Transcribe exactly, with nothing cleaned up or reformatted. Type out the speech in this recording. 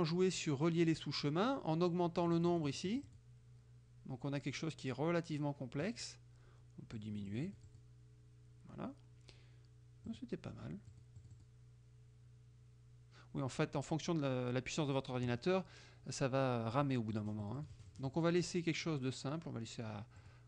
jouer sur relier les sous-chemins en augmentant le nombre ici. Donc on a quelque chose qui est relativement complexe. On peut diminuer. Voilà. C'était pas mal. Oui, en fait, en fonction de la, la puissance de votre ordinateur, ça va ramer au bout d'un moment. Hein. Donc on va laisser quelque chose de simple. On va laisser à,